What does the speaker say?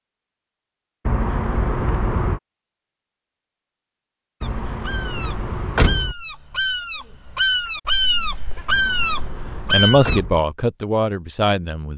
and a musket ball cut the water beside them with